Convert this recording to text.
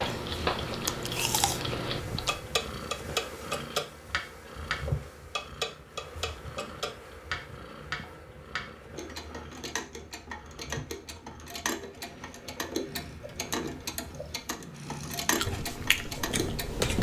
(no speech)